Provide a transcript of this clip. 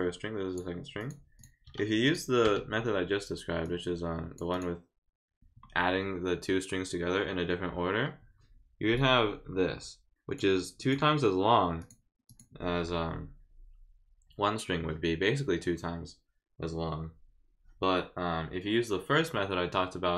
first string, this is the second string. If you use the method I just described, which is the one with adding the two strings together in a different order, you would have this, which is 2 times as long as one string would be, basically 2 times as long. But if you use the first method I talked about,